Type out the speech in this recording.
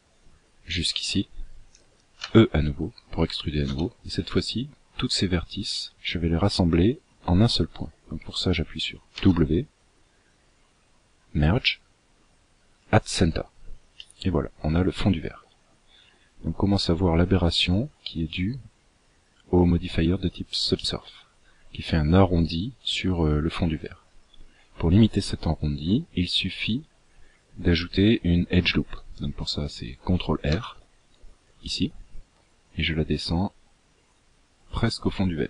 jusqu'ici, E à nouveau, pour extruder à nouveau, et cette fois-ci, toutes ces vertices, je vais les rassembler en un seul point. Donc pour ça, j'appuie sur W, Merge, at Center. Et voilà, on a le fond du verre. On commence à voir l'aberration qui est due au modifier de type Subsurf, qui fait un arrondi sur le fond du verre. Pour limiter cet arrondi, il suffit d'ajouter une Edge Loop. Donc pour ça, c'est CTRL R, ici, et je la descends presque au fond du verre.